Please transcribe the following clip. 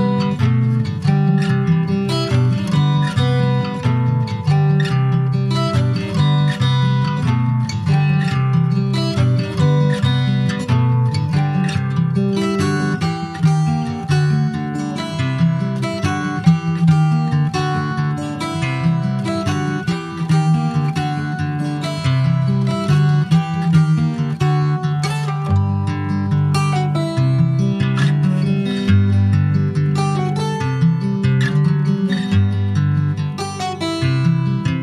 (no speech)